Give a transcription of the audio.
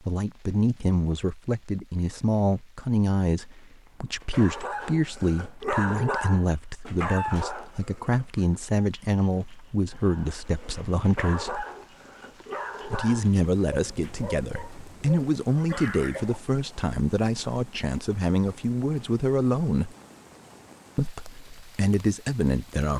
The light beneath him was reflected in his small, cunning eyes, which pierced fiercely to right and left through the darkness like a crafty and savage animal who has heard the steps of the hunters. But he's never let us get together, and it was only today for the first time that I saw a chance of having a few words with her alone. And it is evident that our